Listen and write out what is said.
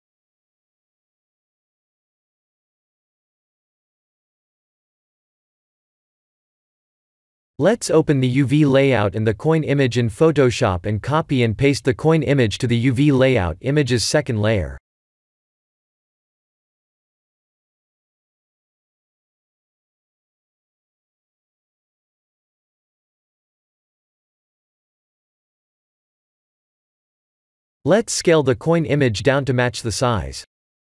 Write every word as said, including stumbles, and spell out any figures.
Let's open the U V layout in the coin image in Photoshop and copy and paste the coin image to the U V layout image's second layer. Let's scale the coin image down to match the size.